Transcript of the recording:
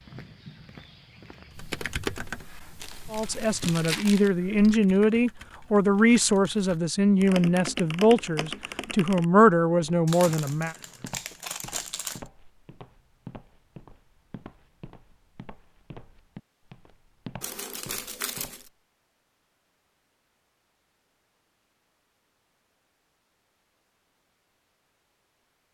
False estimate of either the ingenuity or the resources of this inhuman nest of vultures, to whom murder was no more than a matter.